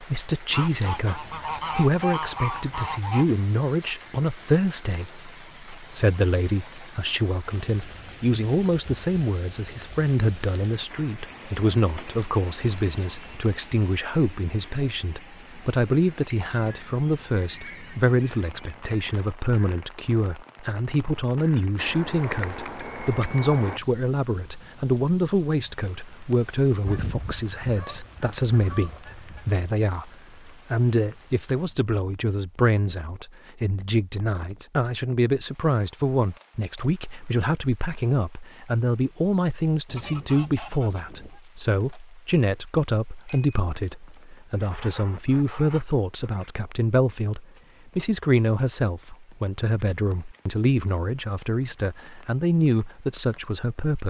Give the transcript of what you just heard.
Mr. Cheesacre, whoever expected to see you in Norwich on a Thursday?" said the lady, as she welcomed him, using almost the same words as his friend had done in the street. It was not, of course, his business to extinguish hope in his patient, but I believe that he had, from the first, very little expectation of a permanent cure, and he put on a new shooting coat, the buttons on which were elaborate, and a wonderful waistcoat worked over with foxes' heads. That's as may be. There they are. And if they was to blow each other's brains out in the jig tonight, I shouldn't be a bit surprised, for one. Next week we shall have to be packing up, and there'll be all my things to see to before that. So Jeanette got up and departed, and after some few further thoughts about Captain Bellfield, Mrs. Greenow herself went to her bedroom to leave Norwich after Easter, and they knew that such was her purpose.